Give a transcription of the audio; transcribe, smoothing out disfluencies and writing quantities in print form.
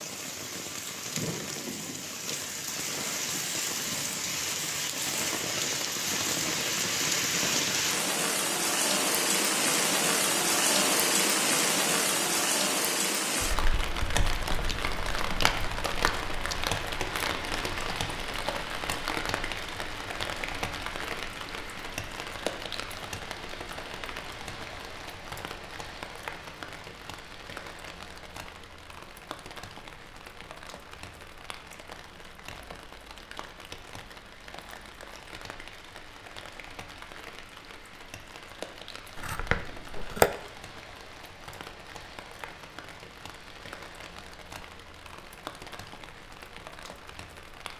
(no speech)